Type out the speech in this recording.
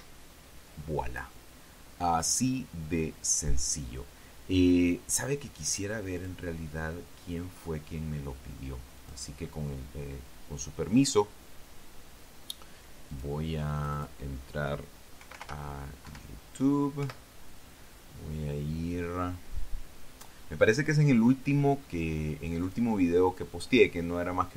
Voilà. Así de sencillo. ¿Sabe que quisiera ver en realidad quién fue quien me lo pidió? Así que con su permiso voy a entrar a YouTube. Voy a ir... Me parece que es en el último video que posteé, que no era más que